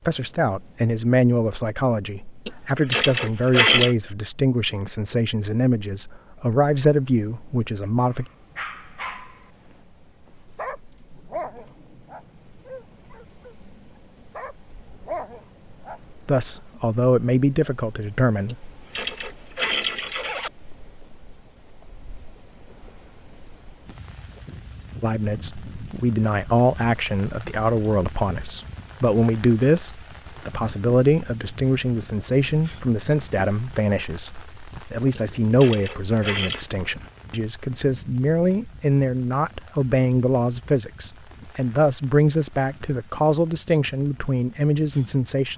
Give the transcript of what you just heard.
Professor Stout, in his Manual of Psychology, after discussing various ways of distinguishing sensations and images, arrives at a view which is a modification. Thus, although it may be difficult to determine Leibniz, we deny all action of the outer world upon us. But when we do this, the possibility of distinguishing the sensation from the sense datum vanishes. At least I see no way of preserving the distinction. Images consist merely in their not obeying the laws of physics, and thus brings us back to the causal distinction between images and sensations.